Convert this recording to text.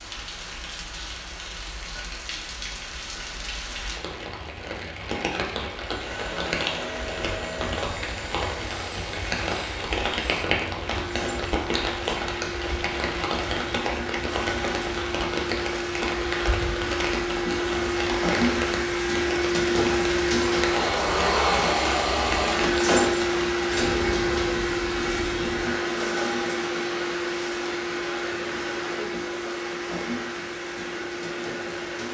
(no speech)